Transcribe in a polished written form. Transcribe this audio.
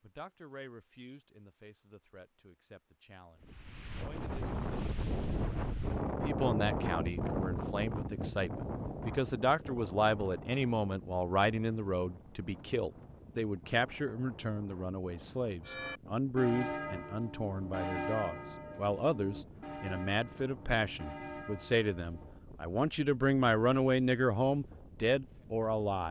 But Dr. Ray refused in the face of the threat to accept the challenge. People in that county were inflamed with excitement because the doctor was liable at any moment while riding in the road to be killed. They would capture and return the runaway slaves, unbruised and untorn by their dogs, while others, in a mad fit of passion, would say to them, "I want you to bring my runaway nigger home, dead or alive."